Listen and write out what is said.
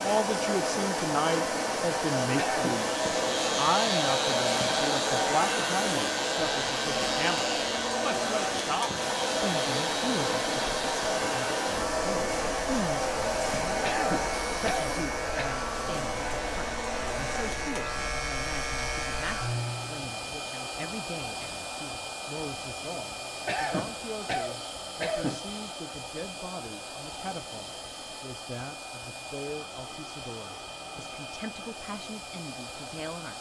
All that you have seen tonight has been make-believe. I'm not the one who feels the black of my nose stuck with the tip of the hammer. My throat stopped. Every day after Rose was gone, Don Quixote had perceived that the dead body on the catafalque was that of the fair Altisidora. This contemptible passion of envy prevail in our